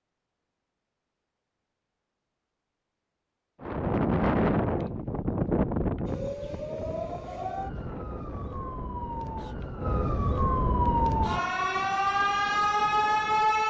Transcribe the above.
(no speech)